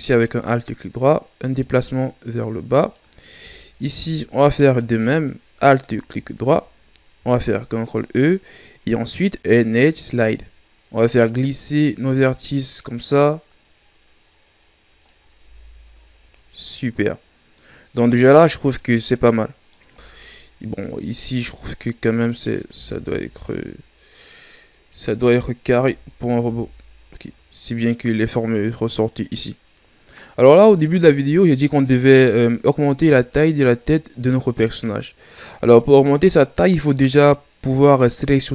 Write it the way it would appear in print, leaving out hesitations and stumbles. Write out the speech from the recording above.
Ici avec un Alt clic droit, un déplacement vers le bas. Ici, on va faire de même, Alt clic droit. On va faire CTRL E et ensuite un Edge Slide. On va faire glisser nos vertices comme ça. Super. Donc déjà là, je trouve que c'est pas mal. Bon, ici, je trouve que quand même, ça doit être carré pour un robot. Okay. Si bien que les formes ressortent ici. Alors là, au début de la vidéo, j'ai dit qu'on devait augmenter la taille de la tête de notre personnage. Alors pour augmenter sa taille, il faut déjà pouvoir sélectionner